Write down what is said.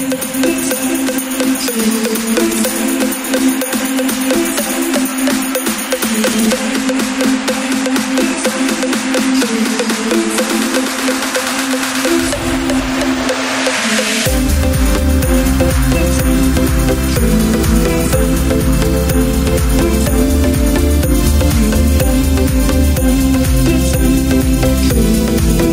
(no speech)